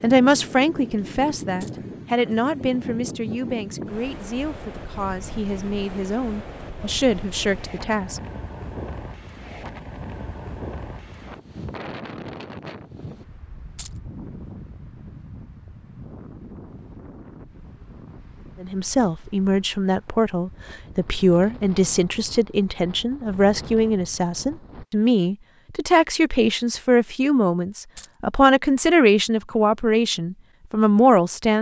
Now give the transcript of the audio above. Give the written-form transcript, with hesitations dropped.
And I must frankly confess that, had it not been for Mr. Ewbank's great zeal for the cause he has made his own, I should have shirked the task. And himself emerged from that portal the pure and disinterested intention of rescuing an assassin? To me, to tax your patience for a few moments upon a consideration of cooperation from a moral standpoint